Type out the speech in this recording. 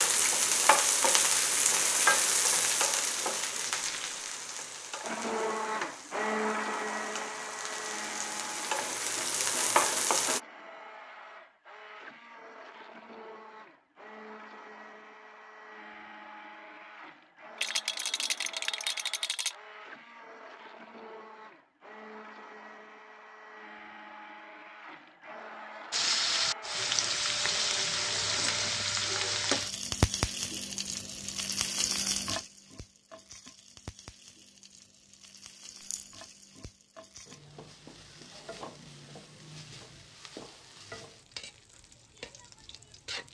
(no speech)